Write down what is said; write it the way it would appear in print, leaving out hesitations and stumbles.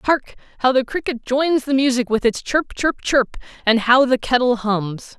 Hark! How the cricket joins the music with its chirp, chirp, chirp, and how the kettle hums.